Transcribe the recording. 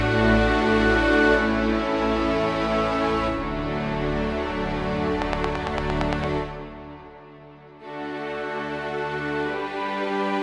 (no speech)